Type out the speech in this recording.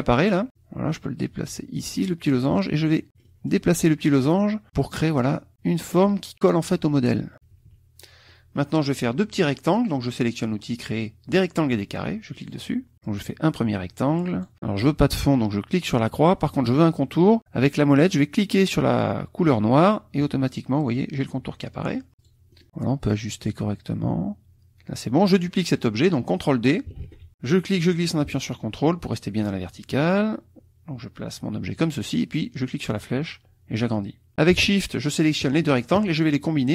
apparaît là. Voilà, je peux le déplacer ici, le petit losange, et je vais déplacer le petit losange pour créer voilà une forme qui colle en fait au modèle. Maintenant, je vais faire 2 petits rectangles, donc je sélectionne l'outil créer des rectangles et des carrés, je clique dessus. Donc je fais un premier rectangle. Alors je veux pas de fond, donc je clique sur la croix. Par contre, je veux un contour. Avec la molette, je vais cliquer sur la couleur noire et automatiquement, vous voyez, j'ai le contour qui apparaît. Voilà, on peut ajuster correctement. Là, c'est bon. Je duplique cet objet, donc CTRL D. Je clique, je glisse en appuyant sur CTRL pour rester bien dans la verticale. Donc je place mon objet comme ceci, et puis je clique sur la flèche et j'agrandis. Avec Shift, je sélectionne les 2 rectangles et je vais les combiner